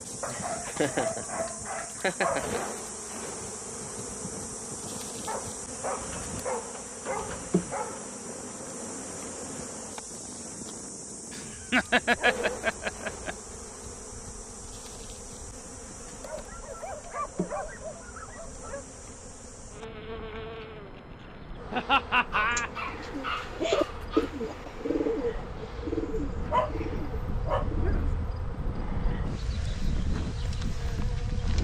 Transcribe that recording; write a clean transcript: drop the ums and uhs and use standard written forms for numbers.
(no speech)